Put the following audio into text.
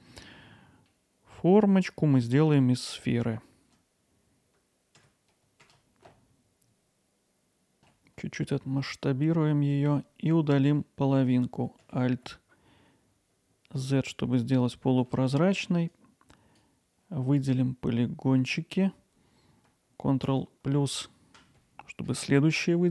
Формочку мы сделаем из сферы. Чуть-чуть отмасштабируем ее и удалим половинку. Alt-Z, чтобы сделать полупрозрачной. Выделим полигончики. Ctrl+, чтобы следующие выделить.